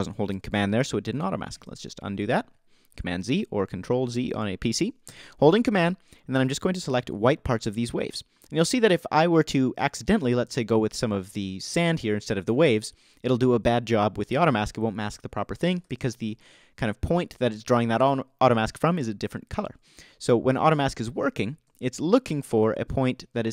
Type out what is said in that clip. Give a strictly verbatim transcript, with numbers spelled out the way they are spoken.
wasn't holding Command there, so it didn't auto-mask. Let's just undo that. Command Z or Control Z on a P C. Holding Command, and then I'm just going to select white parts of these waves. And you'll see that if I were to accidentally, let's say, go with some of the sand here instead of the waves, it'll do a bad job with the auto-mask. It won't mask the proper thing because the kind of point that it's drawing that auto-mask from is a different color. So when auto-mask is working, it's looking for a point that is